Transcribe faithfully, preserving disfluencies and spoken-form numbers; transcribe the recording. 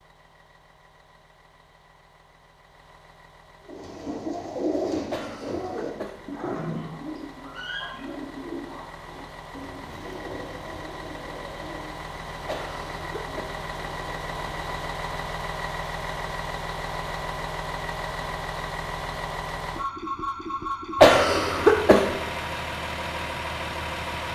(no speech)